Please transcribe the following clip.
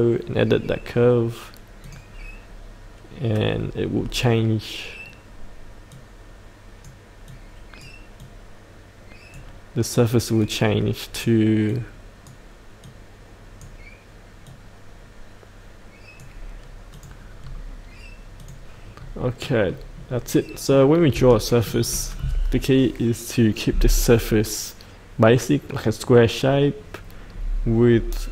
and edit that curve, and it will change the surface will change to okay, that's it. So when we draw a surface, the key is to keep the surface basic, like a square shape with